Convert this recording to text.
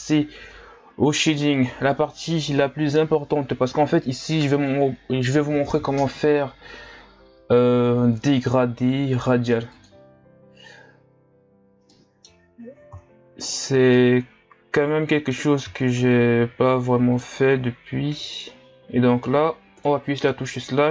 c'est au shading, la partie la plus importante, parce qu'en fait ici je vais vous montrer comment faire dégradé radial. C'est quand même quelque chose que j'ai pas vraiment fait depuis, et donc là on appuie sur la touche slash.